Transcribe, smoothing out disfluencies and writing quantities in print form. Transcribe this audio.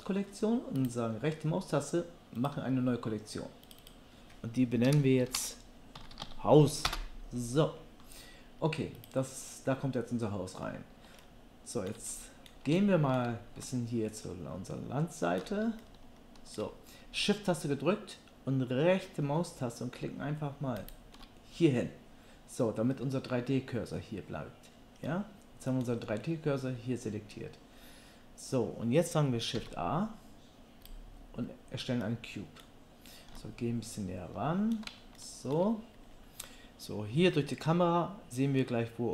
Kollektion und sagen rechte Maustaste, machen eine neue Kollektion. Und die benennen wir jetzt Haus. So. Okay, da kommt jetzt unser Haus rein. So, jetzt gehen wir mal ein bisschen hier zu unserer Landseite. So, Shift-Taste gedrückt und rechte Maustaste und klicken einfach mal hier hin. So, damit unser 3D-Cursor hier bleibt. Ja, jetzt haben wir unseren 3D-Cursor hier selektiert. So, und jetzt sagen wir Shift-A und erstellen einen Cube. So, gehen ein bisschen näher ran. So. So, hier durch die Kamera sehen wir gleich, wo